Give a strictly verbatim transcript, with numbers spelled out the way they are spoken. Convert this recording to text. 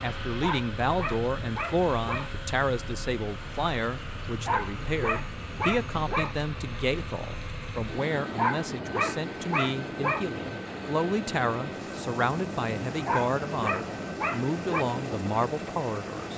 After leading Baldur and Floran to Tara's disabled flier, which they repaired, he accompanied them to Gathol, from where a message was sent to me in Helium. Slowly Tara, surrounded by a heavy guard of honor, moved along the marble corridors.